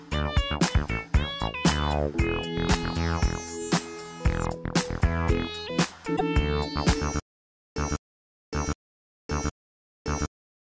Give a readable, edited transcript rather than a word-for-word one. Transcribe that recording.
(no speech)